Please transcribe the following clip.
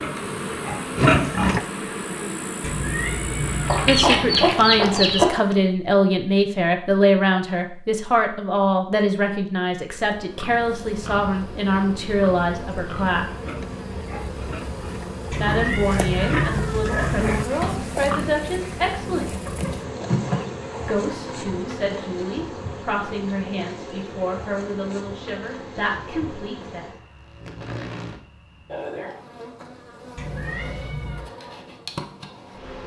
Her secret defiance of this coveted and elegant Mayfair that lay around her, this heart of all that is recognized, accepted, carelessly sovereign in our materialized upper class. Madame Bornier and the little present girl, cried the Duchess. Excellent. Ghost, too, said Julie, crossing her hands before her with a little shiver. That completes that. Out of there.